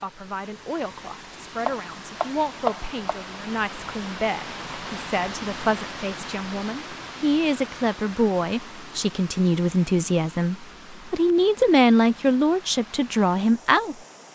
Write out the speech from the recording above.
"I'll provide an oilcloth to spread around so he won't throw paint over your nice clean bed," he said to the pleasant-faced young woman. "He is a clever boy," she continued with enthusiasm, "but he needs a man like your lordship to draw him out."